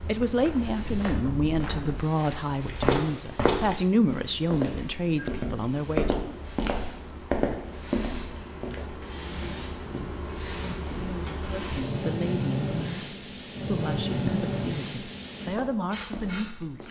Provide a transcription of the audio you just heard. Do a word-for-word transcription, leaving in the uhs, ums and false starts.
It was late in the afternoon when we entered the broad highway to Windsor, passing numerous yeomen and tradespeople on their way to the Lady in Grey, whom I should never see again. They are the marks of the new boots